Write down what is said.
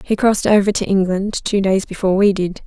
He crossed over to England 2 days before we did.